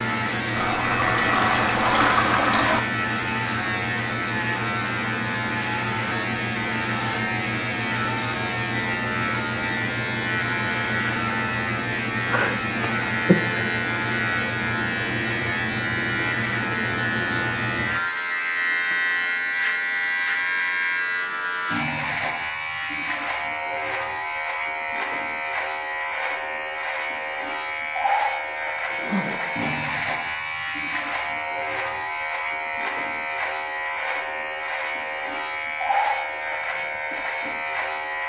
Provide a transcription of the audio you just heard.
(no speech)